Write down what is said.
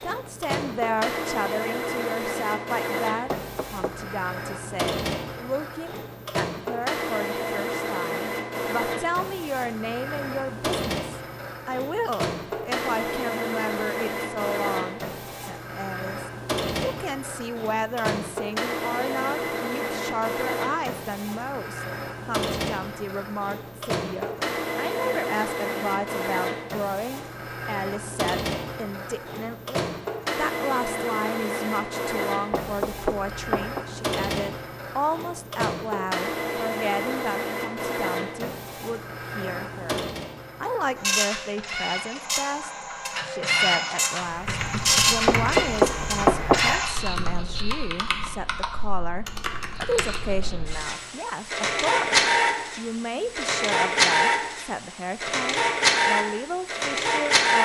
Don't stand there chattering to yourself like that, Humpty Dumpty said, looking at her for the first time. But tell me your name and your business. I will, if I can remember it so long, said Alice. You can see whether I'm singing or not. You've sharper eyes than most, Humpty Dumpty remarked severely. I never asked advice about growing, Alice said indignantly. That last line is much too long for the poetry, she added, almost out loud, forgetting that Humpty Dumpty would hear her. I like birthday presents best, she said at last. When one is as handsome as you, said the caller. It is occasion now. Yes, of course. You may be sure of that, said the haircut. The little fisher